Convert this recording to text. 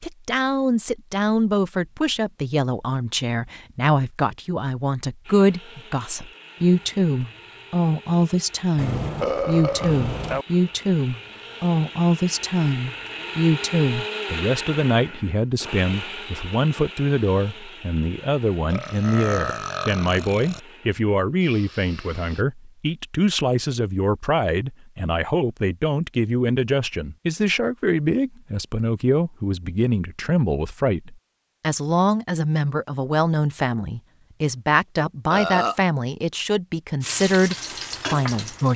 Sit down, Beaufort. Push up the yellow armchair. Now I've got you, I want a good gossip. You too. Oh, all this time. You too. You too. Oh, all this time. You too. The rest of the night he had to spend with one foot through the door and the other one in the air. Then, my boy, if you are really faint with hunger, eat 2 slices of your pride, and I hope they don't give you indigestion. Is this shark very big? Asked Pinocchio, who was beginning to tremble with fright. As long as a member of a well-known family is backed up by that family, it should be considered final.